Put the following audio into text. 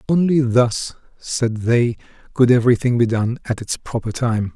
Only thus, said they, could everything be done at its proper time.